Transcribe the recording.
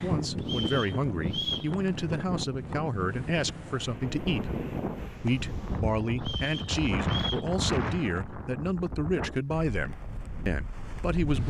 Once, when very hungry, he went into the house of a cowherd and asked for something to eat. Wheat, barley, and cheese were all so dear that none but the rich could buy them. But he was